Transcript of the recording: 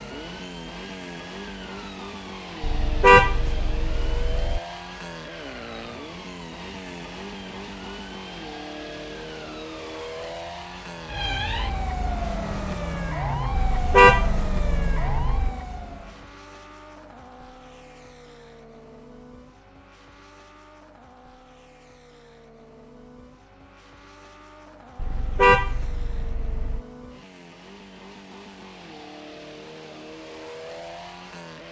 (no speech)